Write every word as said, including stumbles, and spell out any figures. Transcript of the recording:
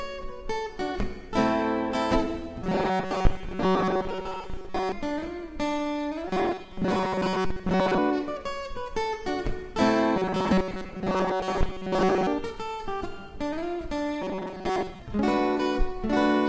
(no speech)